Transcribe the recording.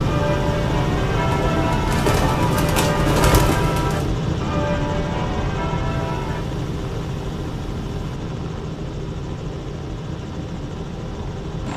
(no speech)